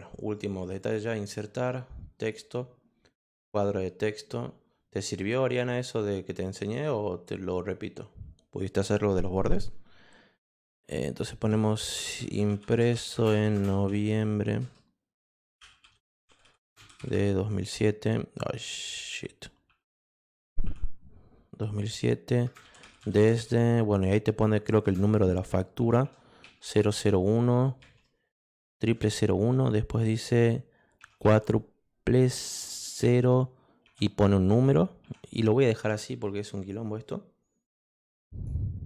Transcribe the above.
Último detalle ya, insertar texto, cuadro de texto. ¿Te sirvió, Ariana, eso de que te enseñé o te lo repito? ¿Pudiste hacerlo de los bordes? Entonces ponemos impreso en noviembre de 2007. Oh, shit. 2007. Desde, bueno, y ahí te pone creo que el número de la factura. 001 001. Después dice 4+0 y pone un número. Y lo voy a dejar así porque es un quilombo esto.